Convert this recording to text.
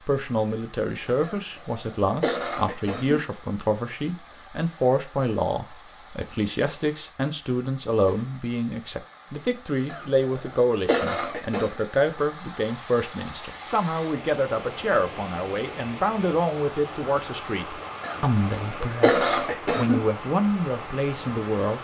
personal military service was at last, after years of controversy, enforced by law, ecclesiastics and students alone being exempt. The victory lay with the coalition, and Dr. Kuyper became First Minister. Somehow we gathered up a chair upon our way and bounded on with it towards the street. Someday, perhaps, when you have won your place in the world,